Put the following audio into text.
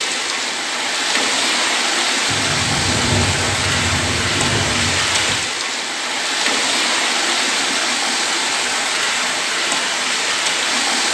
(no speech)